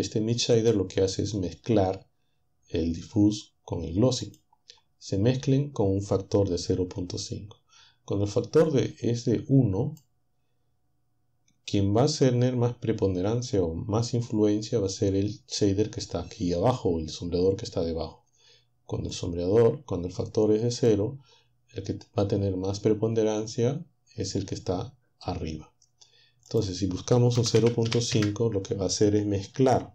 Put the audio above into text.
Este mid shader lo que hace es mezclar el diffuse con el glossy. Se mezclen con un factor de 0.5. Cuando el factor es de 1, quien va a tener más preponderancia o más influencia va a ser el shader que está aquí abajo o el sombreador que está debajo. Cuando el factor es de 0, el que va a tener más preponderancia es el que está arriba. Entonces, si buscamos un 0.5, lo que va a hacer es mezclar